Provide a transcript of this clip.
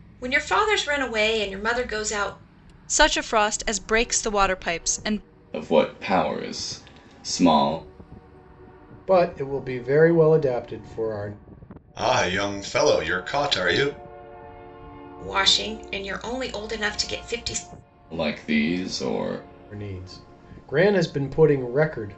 When your father's run away and your mother goes out... Such a frost as breaks the water pipes and... Of what power is small. But it will be very well adapted for our... Ah, young fellow, you're caught, are you? Washing, and you're only old enough to get 50... Like these, or... Needs. Gran has been putting record